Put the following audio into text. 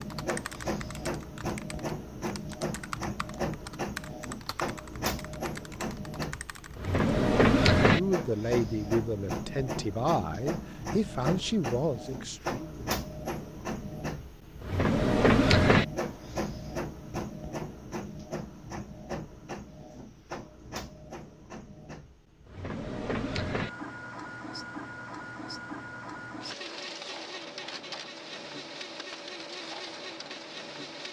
The lady with an attentive eye, he found she was extreme.